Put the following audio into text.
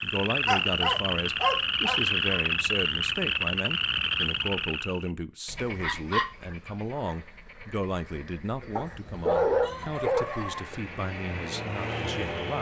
Golightly got as far as, "This is a very absurd mistake, my men," when the corporal told him to stow his lip and come along. Golightly did not want to come on account of Tippoo's defeat by means not as yet allowed.